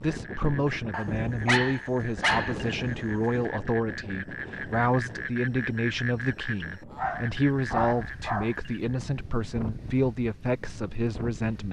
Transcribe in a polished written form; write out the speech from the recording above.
This promotion of a man merely for his opposition to royal authority roused the indignation of the king, and he resolved to make the innocent person feel the effects of his resentment.